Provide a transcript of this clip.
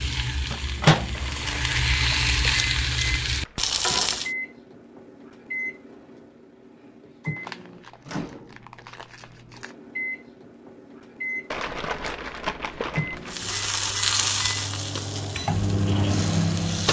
(no speech)